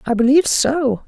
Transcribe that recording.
I believe so.